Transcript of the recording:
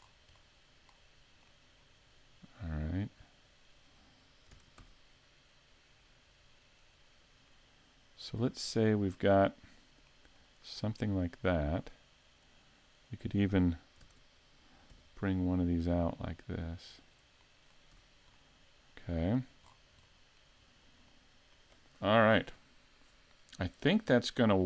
All right. So let's say we've got something like that. We could even bring one of these out like this. Okay. All right. I think that's going to